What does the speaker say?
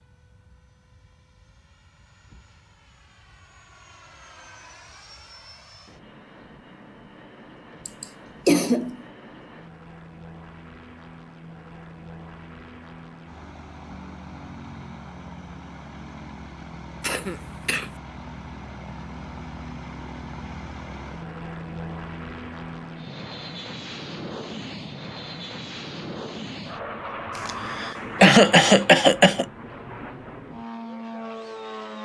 (no speech)